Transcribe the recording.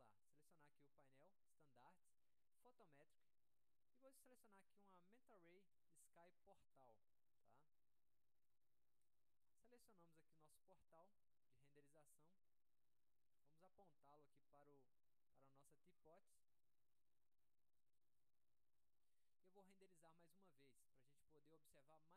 selecionar aqui o painel Standards, Photometric, e vou selecionar aqui uma MentaRay Sky Portal, tá? Selecionamos aqui nosso portal de renderização, vamos apontá-lo aqui para a nossa T-Pots. Eu vou renderizar mais uma vez, para a gente poder observar mais